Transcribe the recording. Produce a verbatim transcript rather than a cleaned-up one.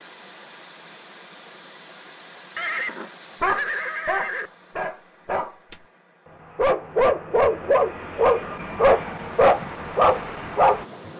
(no speech)